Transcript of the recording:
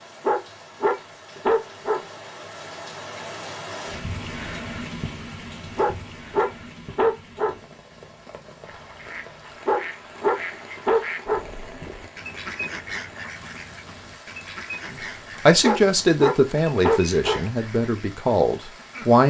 I suggested that the family physician had better be called. Why